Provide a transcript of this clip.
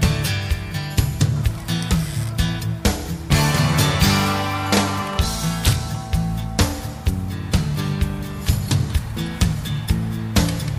(no speech)